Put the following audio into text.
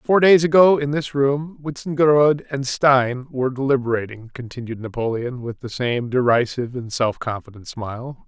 4 days ago, in this room, Wintzingerode and Stein were deliberating, continued Napoleon, with the same derisive and self-confident smile.